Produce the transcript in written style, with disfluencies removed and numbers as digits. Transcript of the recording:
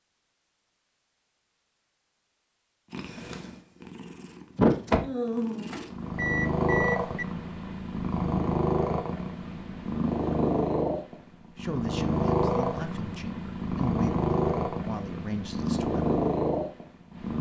Show the ship light to the platform chamber and wait while he arranges his toilet.